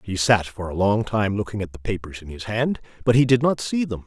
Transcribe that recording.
He sat for a long time looking at the papers in his hand, but he did not see them.